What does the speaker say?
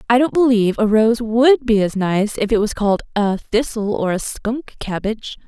I don't believe a rose would be as nice if it was called a thistle or a skunk cabbage.